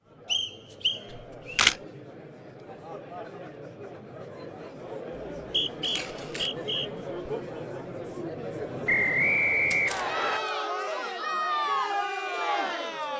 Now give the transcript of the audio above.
(no speech)